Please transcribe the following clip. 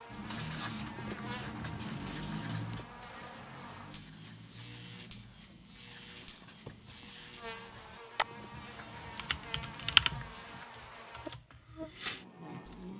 (no speech)